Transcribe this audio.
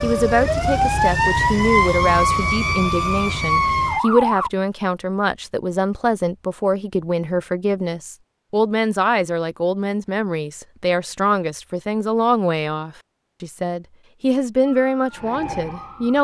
He was about to take a step which he knew would arouse her deep indignation. He would have to encounter much that was unpleasant before he could win her forgiveness. "Old men's eyes are like old men's memories. They are strongest for things a long way off," she said. "He has been very much wanted. You know